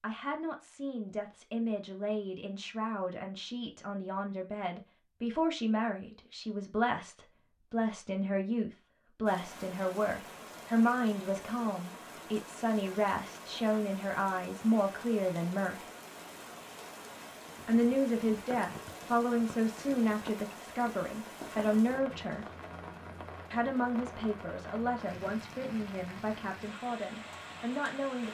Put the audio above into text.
I had not seen Death's image laid in shroud and sheet on yonder bed. Before she married, she was blessed, blessed in her youth, blessed in her worth. Her mind was calm, its sunny rest shone in her eyes more clear than mirth. And the news of his death, following so soon after the discovery, had unnerved her. Had among his papers a letter once written him by Captain Hawdon, and not knowing the